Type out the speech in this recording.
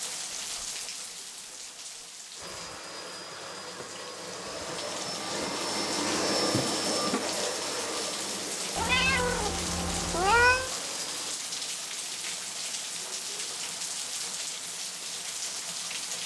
(no speech)